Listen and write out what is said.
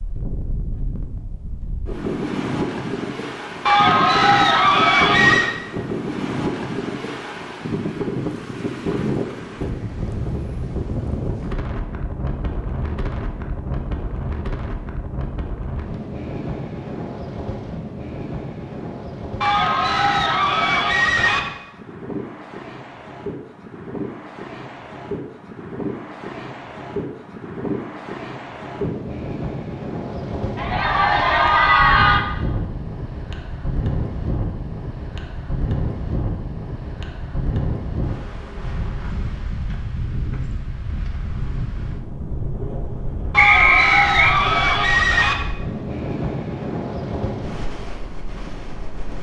(no speech)